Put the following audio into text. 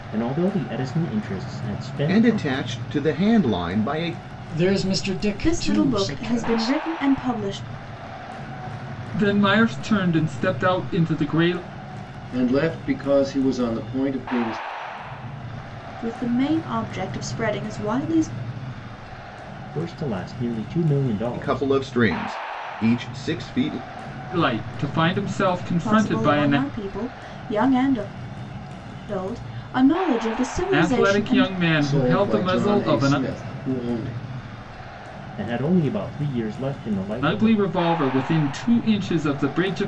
And although the Edison interests had spent... And attached to the hand line by a... There's Mr. Dick. This little book has been written and published. Then Myers turned and stepped out into the great... And left because he was on the point of being... With the main object of spreading as widely as... First to last nearly $2 million. A couple of strings, each 6 feet... Light, to find himself confronted by an... people, young and old, a knowledge of the civilization... Athletic young man who held the muzzle of an... And had only about 3 years left in the life... An ugly revolver within 2 inches of the bridge of...